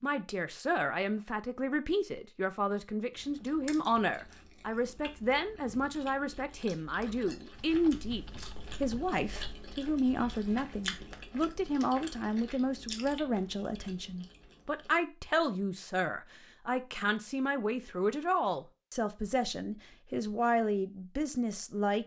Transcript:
My dear sir, I emphatically repeat it. Your father's convictions do him honor. I respect them as much as I respect him. I do. Indeed. His wife, to whom he offered nothing, looked at him all the time with the most reverential attention. But I tell you, sir, I can't see my way through it at all. Self-possession, his wily, business-like,